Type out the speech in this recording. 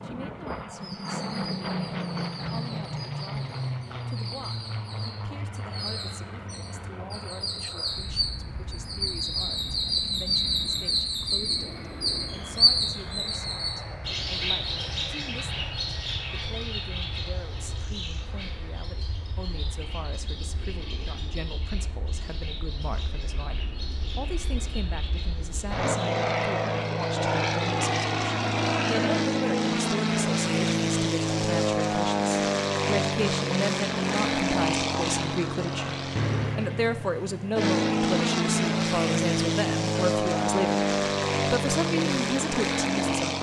She made no answer and signed to the calling out to the driver, to the block. He pierced to the heart with significance through all the artificial accretions with which his theories of art and the conventions of the stage had clothed it, and saw it as he had never seen it. And light, even this light, the play of the game prevailed supreme in point of reality, only insofar as her disprivity on general principles had been a good mark for Miss Ryder. All these things came back to him as a satisfying thrill when he watched her during this exhibition. He had known her in historic associations to which he attached her impressions. Her education had evidently not comprised a course in Greek literature, and that therefore it was of no moment whether she received her father's answer then, or a few hours later. But for some reason he hesitated to use this